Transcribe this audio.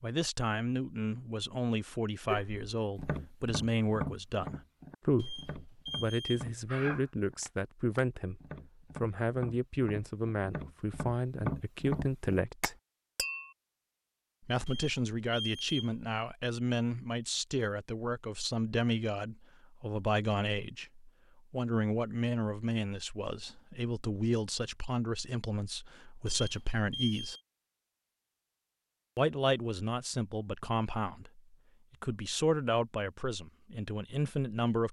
By this time, Newton was only 45 years old, but his main work was done. True, but it is his very good looks that prevent him from having the appearance of a man of refined and acute intellect. Mathematicians regard the achievement now as men might stare at the work of some demigod of a bygone age, wondering what manner of man this was, able to wield such ponderous implements with such apparent ease. White light was not simple but compound. It could be sorted out by a prism into an infinite number of